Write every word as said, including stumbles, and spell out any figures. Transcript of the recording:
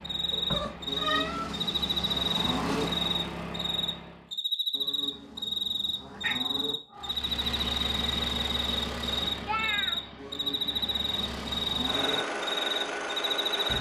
(no speech)